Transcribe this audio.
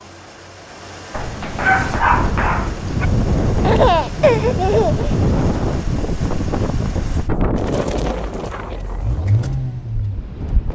(no speech)